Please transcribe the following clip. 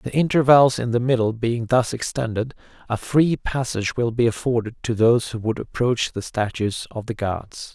The intervals in the middle being thus extended, a free passage will be afforded to those who would approach the statues of the gods.